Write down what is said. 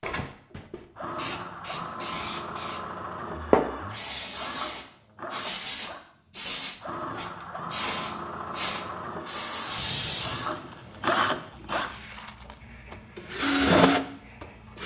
(no speech)